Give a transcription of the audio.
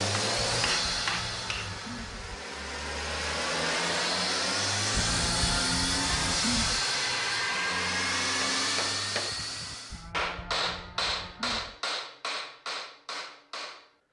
(no speech)